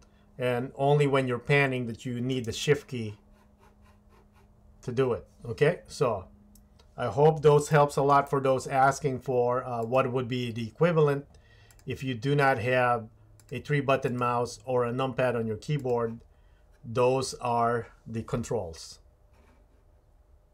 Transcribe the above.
and only when you're panning that you need the shift key to do it. Okay, so I hope those helps a lot for those asking for what would be the equivalent if you do not have a 3-button mouse or a numpad on your keyboard. Those are the controls.